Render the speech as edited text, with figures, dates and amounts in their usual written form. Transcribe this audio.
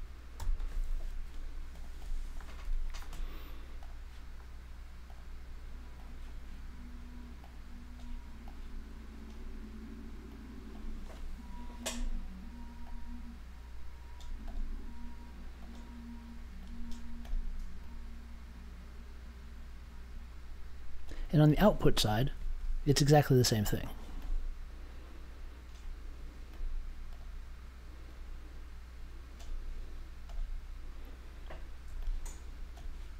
And on the output side, it's exactly the same thing.